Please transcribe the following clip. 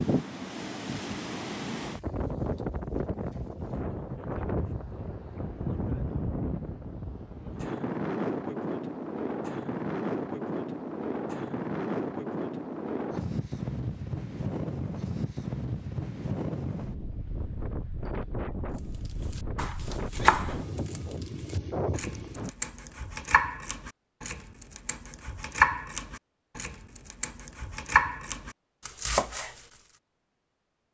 (no speech)